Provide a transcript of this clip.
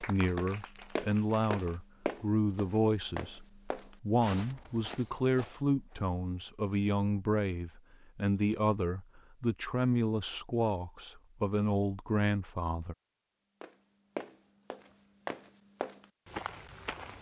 Nearer and louder grew the voices. One was the clear flute tones of a young brave, and the other the tremulous squawks of an old grandfather.